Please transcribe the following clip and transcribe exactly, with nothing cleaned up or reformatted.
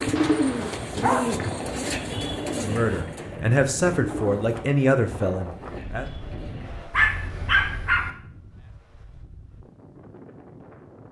murder, and have suffered for it like any other felon. At